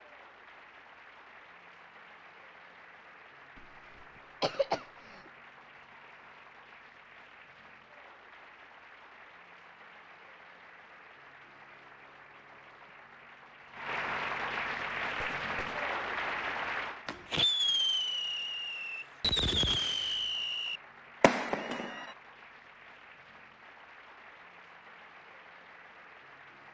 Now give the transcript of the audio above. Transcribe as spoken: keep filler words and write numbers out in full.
(no speech)